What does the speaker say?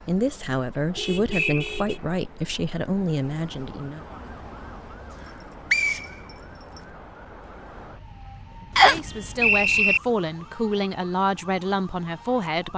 In this, however, she would have been quite right if she had only imagined enough. Grace was still where she had fallen, cooling a large red lump on her forehead